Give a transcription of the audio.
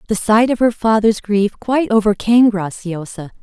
The sight of her father's grief quite overcame Graciosa,